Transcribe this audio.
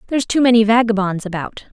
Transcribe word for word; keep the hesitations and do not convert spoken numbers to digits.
There's too many vagabonds about.